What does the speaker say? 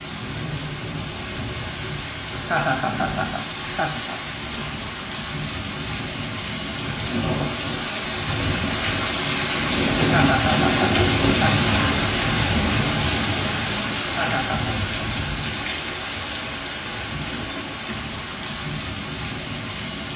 (no speech)